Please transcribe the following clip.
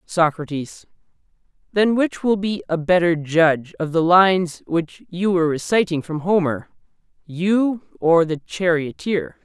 Socrates: Then which will be a better judge of the lines which you were reciting from Homer, you or the charioteer?